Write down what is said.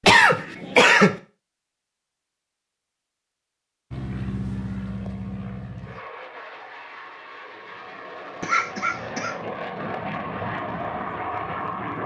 (no speech)